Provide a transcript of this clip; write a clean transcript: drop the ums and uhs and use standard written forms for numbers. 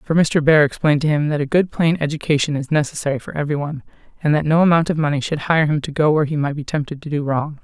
For Mr. Bear explained to him that a good plain education is necessary for everyone, and that no amount of money should hire him to go where he might be tempted to do wrong.